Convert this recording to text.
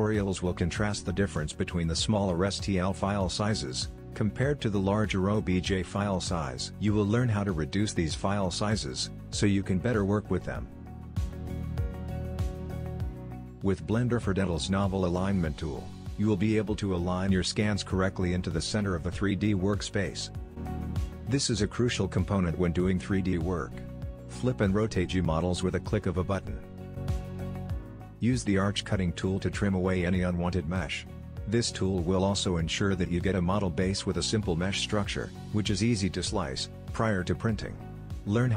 tutorials will contrast the difference between the smaller STL file sizes, compared to the larger OBJ file size. You will learn how to reduce these file sizes, so you can better work with them. With Blender for Dental's novel alignment tool, you will be able to align your scans correctly into the center of the 3D workspace. This is a crucial component when doing 3D work. Flip and rotate your models with a click of a button. Use the arch cutting tool to trim away any unwanted mesh. This tool will also ensure that you get a model base with a simple mesh structure, which is easy to slice, prior to printing. Learn